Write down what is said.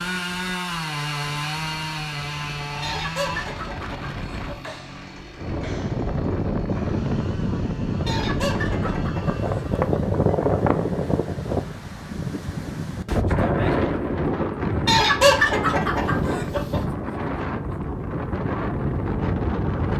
(no speech)